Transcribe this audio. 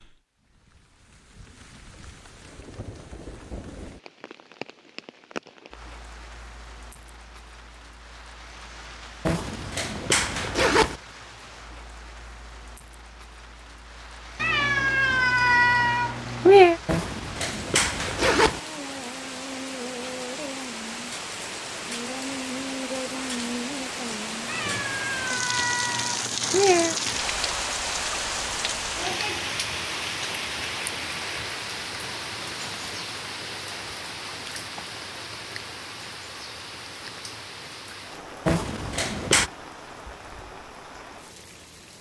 (no speech)